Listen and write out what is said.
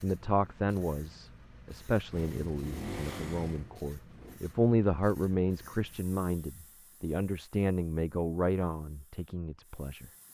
And the talk then was, especially in Italy and at the Roman court, if only the heart remains Christian-minded, the understanding may go right on taking its pleasure.